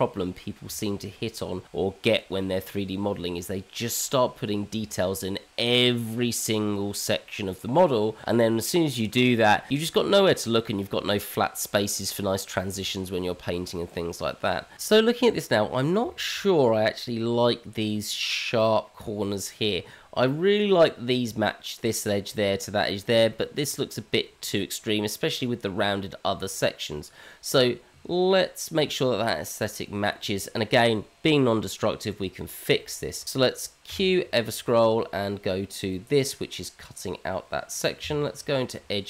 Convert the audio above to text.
problem people seem to hit on or get when they're 3D modeling is they just start putting details in every single section of the model, and then as soon as you do that, you've just got nowhere to look and you've got no flat spaces for nice transitions when you're painting and things like that. So looking at this now, I'm not sure I actually like these sharp corners here. I really like these match this edge there to that edge there, but this looks a bit too extreme, especially with the rounded other sections. So let's make sure that that aesthetic matches, and again, being non-destructive, we can fix this. So let's Q ever scroll and go to this, which is cutting out that section. Let's go into edge